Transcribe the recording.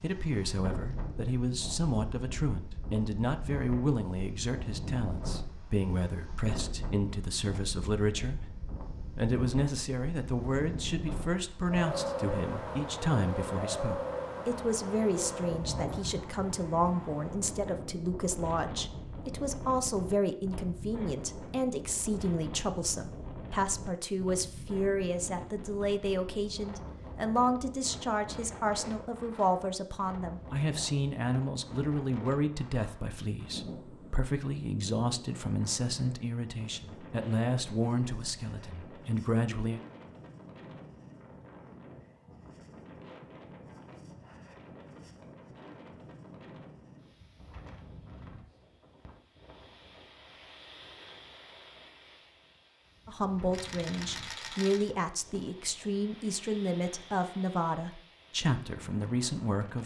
It appears, however, that he was somewhat of a truant, and did not very willingly exert his talents, being rather pressed into the service of literature, and it was necessary that the words should be first pronounced to him each time before he spoke. It was very strange that he should come to Longbourn instead of to Lucas Lodge. It was also very inconvenient and exceedingly troublesome. Passepartout was furious at the delay they occasioned, and longed to discharge his arsenal of revolvers upon them. I have seen animals literally worried to death by fleas, perfectly exhausted from incessant irritation, at last worn to a skeleton, and gradually Humboldt Range, nearly at the extreme eastern limit of Nevada. Chapter from the recent work of